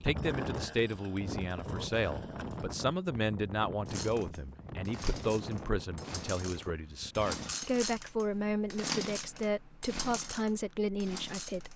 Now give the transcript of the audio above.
take them into the state of Louisiana for sale. But some of the men did not want to go with him, and he put those in prison until he was ready to start. Go back for a moment, Mr. Dexter, to past times at Gleninch, I said.